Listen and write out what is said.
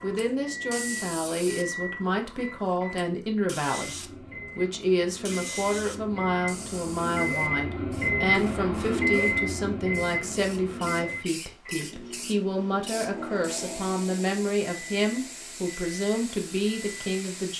Within this Jordan Valley is what might be called an inner valley, which is from 1/4 of a mile to a mile wide, and from 50 to something like 75 feet deep. He will mutter a curse upon the memory of him who presumed to be the king of the Jews.